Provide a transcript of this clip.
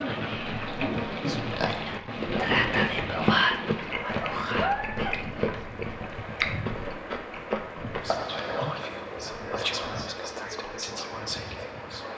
Sebentar. Trata de probar la roja. Which one of you is the one who's convinced me?